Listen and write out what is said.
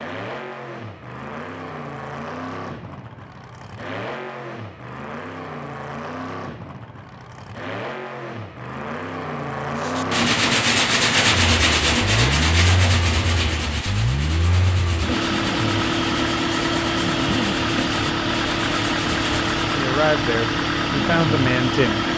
There. We found the man Tim.